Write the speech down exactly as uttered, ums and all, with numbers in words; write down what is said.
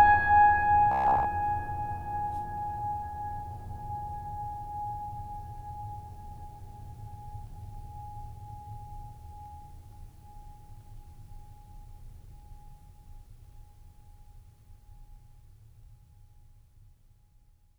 (no speech)